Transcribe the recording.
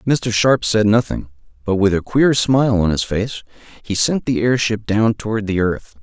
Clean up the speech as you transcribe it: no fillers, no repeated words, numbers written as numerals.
Mr. Sharp said nothing, but with a queer smile on his face, he sent the airship down toward the Earth.